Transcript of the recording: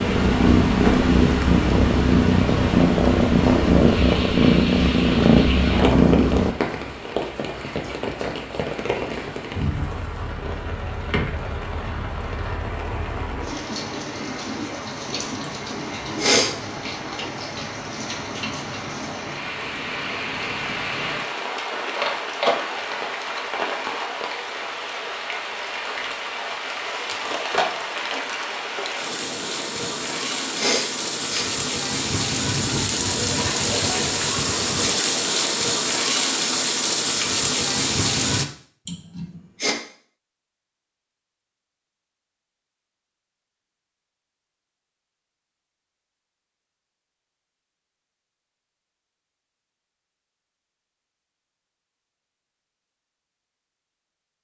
(no speech)